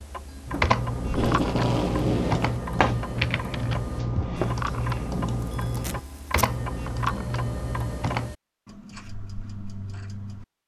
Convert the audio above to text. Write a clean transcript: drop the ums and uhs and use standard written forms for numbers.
(no speech)